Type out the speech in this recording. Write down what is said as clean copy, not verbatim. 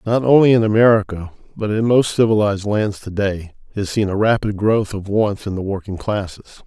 not only in America, but in most civilized lands today, has seen a rapid growth of warmth in the working classes.